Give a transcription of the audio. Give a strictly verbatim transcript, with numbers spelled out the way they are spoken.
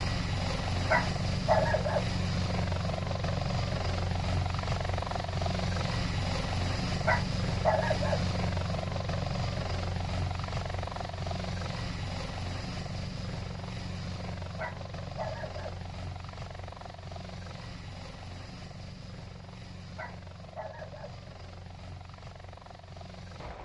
(no speech)